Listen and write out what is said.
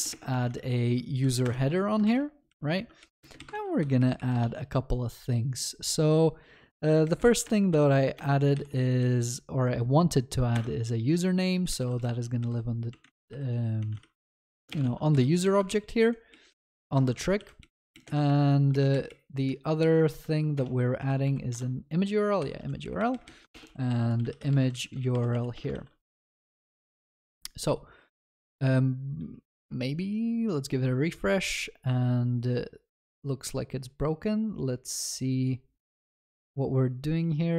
let's add a user header on here, right? And we're gonna add a couple of things. So the first thing that I added is, or I wanted to add, is a username. So that is gonna live on the, on the user object here, on the trick. And the other thing that we're adding is an image URL, image URL, and image URL here. So maybe let's give it a refresh, and looks like it's broken. Let's see what we're doing here.